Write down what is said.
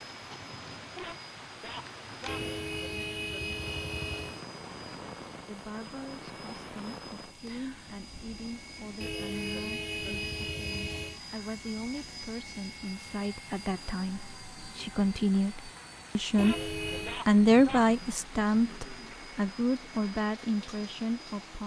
The barbarous custom of killing and eating other animals is apparent. I was the only person inside at that time, she continued, and thereby stamped a good or bad impression upon